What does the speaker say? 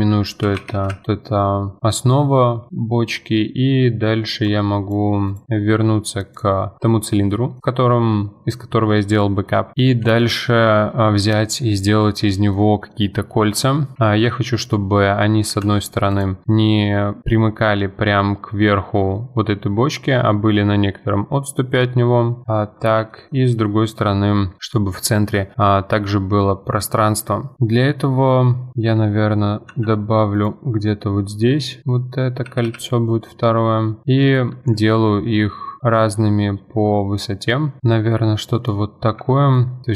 что это основа бочки, и дальше я могу вернуться к тому цилиндру, из которого я сделал бэкап, и дальше взять и сделать из него какие-то кольца. Я хочу, чтобы они с одной стороны не примыкали прям к верху вот этой бочки, а были на некотором отступе от него, так и с другой стороны, чтобы в центре также было пространство. Для этого я, наверное, добавлю где-то вот здесь вот это кольцо будет второе, и делаю их разными по высоте. Наверное, что-то вот такое. То